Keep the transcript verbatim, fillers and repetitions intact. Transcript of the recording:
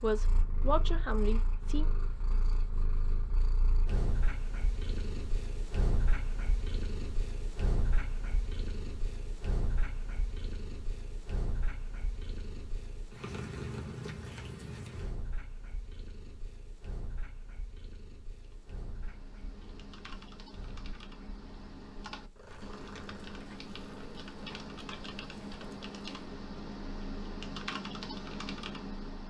was Roger Hamley, C.